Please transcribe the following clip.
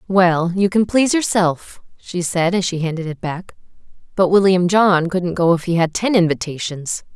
"Well, you can please yourself," she said as she handed it back. But William John couldn't go if he had 10 invitations.